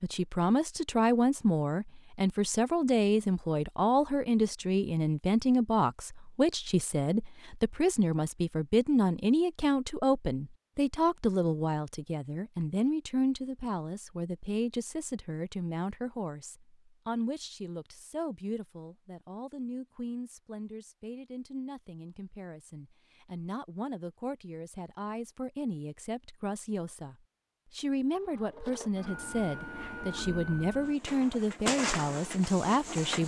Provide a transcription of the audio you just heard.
But she promised to try once more, and for several days employed all her industry in inventing a box, which, she said, the prisoner must be forbidden on any account to open. They talked a little while together, and then returned to the palace, where the page assisted her to mount her horse, on which she looked so beautiful that all the new queen's splendors faded into nothing in comparison, and not one of the courtiers had eyes for any except Graciosa. She remembered what Percinet had said, that she would never return to the fairy palace until after she